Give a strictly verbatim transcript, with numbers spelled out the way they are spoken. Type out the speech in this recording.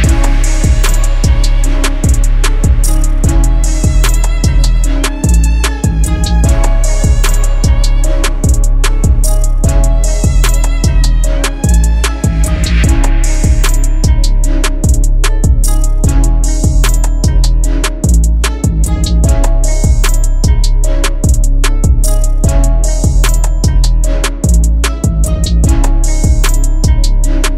(no speech)